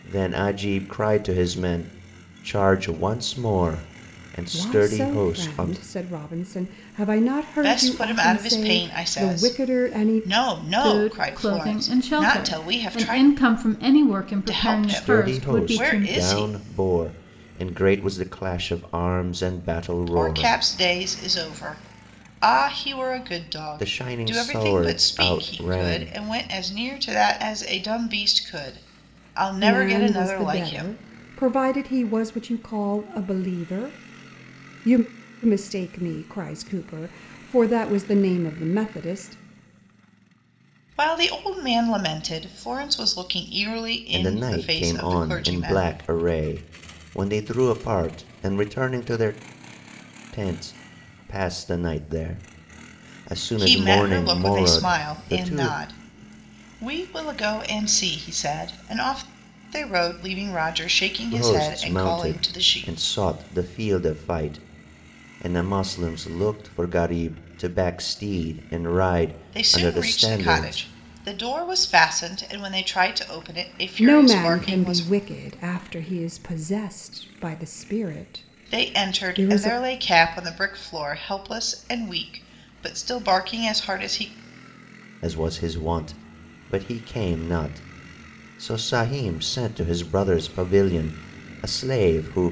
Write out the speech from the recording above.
Then Ajib cried to his men, "Charge once more," and sturdy hosts. Said Robinson, "have I not heard Best you put him out of his pain," I says. The wickeder any No, cried Florence. And shelter, not till we have tried income from any work in preparing the first would be Where is down he? Bore, and great was the clash of arms and battle roar. Poor Cap's days is over. Ah, he were a good dog. The shining do everything but speak he could, and went as near to that as a dumb beast could. I'll never get another like him. Provided he was what you call a believer. You mistake me, cries Cooper, for that was the name of the Methodist. While the old man lamented, Florence was looking eagerly in the face of the clergyman. And the night came on in black array, when they drew apart, and returning to their tents, passed the night there. As soon as morning morrowed, with a smile and nod. "We will go and see," he said, and off they rode, leaving Roger shaking his head and calling to the sheep. And sought the field of fight, and the Moslems looked for Gharib to back steed and ride. They soon reached the cottage. The door was fastened, and when they tried to open it, a furious barking was... No man can be wicked after he is possessed by the spirit. They entered, and there lay Cap on the brick floor, helpless and weak, but still barking as hard as was his wont. But he came not. So Sahim sent to his brother's pavilion a slave who